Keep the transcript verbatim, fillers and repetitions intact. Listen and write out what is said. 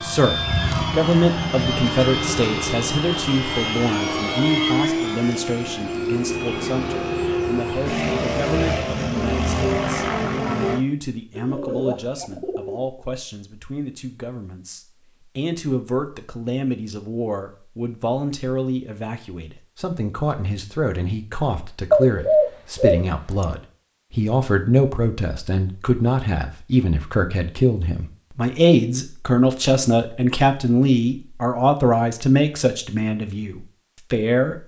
Sir, the government of the Confederate States has hitherto forborne from any hostile demonstration against Fort Sumter in the hope that the government of the United States, with a view to the amicable adjustment of all questions between the two governments, and to avert the calamities of war, would voluntarily evacuate it. Something caught in his throat and he coughed to clear it, spitting out blood. He offered no protest and could not have, even if Kirk had killed him. My aides, Colonel Chestnut and Captain Lee, are authorized to make such demand of you. Fair